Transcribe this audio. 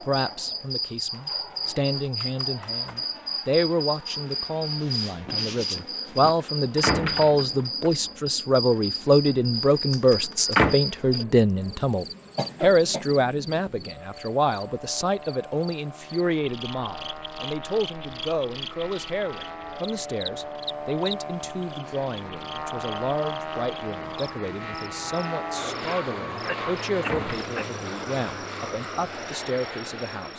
Perhaps from the casement, standing hand in hand, they were watching the calm moonlight on the river, while from the distant halls the boisterous revelry floated in broken bursts of faint-heard din and tumult. Harris drew out his map again after a while, but the sight of it only infuriated the mob, and they told him to go and curl his hair with it. From the stairs, they went into the drawing room, which was a large, bright room, decorated with a somewhat startling, though cheerful paper of a blue ground. Up and up the staircase of the house,